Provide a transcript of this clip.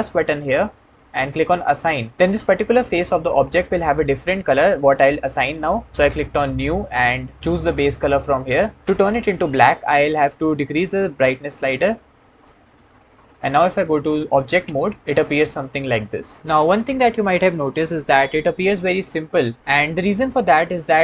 button here and click on assign. Then this particular face of the object will have a different color what I'll assign now. So I clicked on new and choose the base color from here. To turn it into black, I'll have to decrease the brightness slider. And now if I go to object mode, it appears something like this. Now one thing that you might have noticed is that it appears very simple, and the reason for that is that